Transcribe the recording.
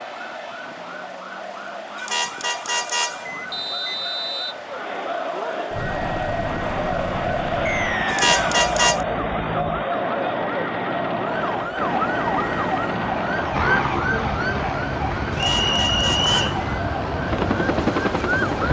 (no speech)